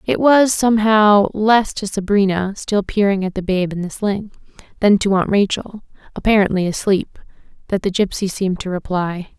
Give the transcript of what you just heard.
It was somehow less to Sabrina, still peering at the babe in the sling, than to Aunt Rachel, apparently asleep, that the gypsy seemed to reply,